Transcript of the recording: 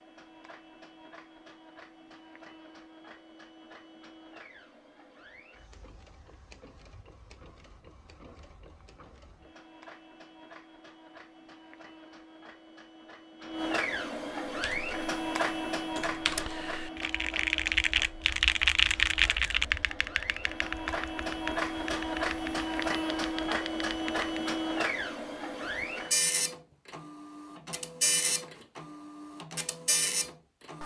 (no speech)